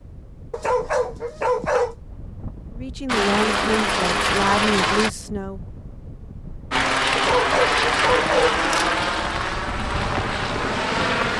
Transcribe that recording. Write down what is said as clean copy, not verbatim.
Reaching the long sunset, laden with loose snow.